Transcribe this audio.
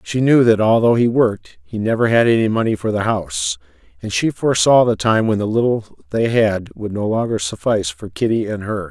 She knew that although he worked, he never had any money for the house, and she foresaw the time when the little they had would no longer suffice for Kitty and her.